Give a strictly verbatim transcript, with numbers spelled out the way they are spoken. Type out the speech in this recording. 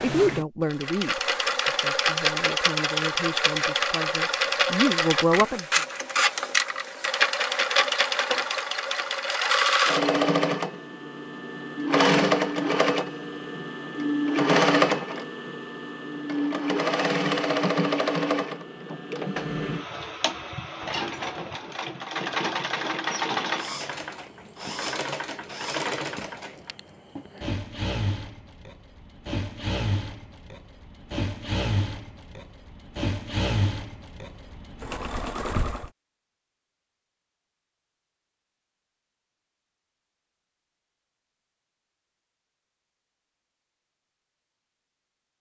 If you don't learn to read, reflects the hand in a tone of irritation and displeasure, you will grow up and...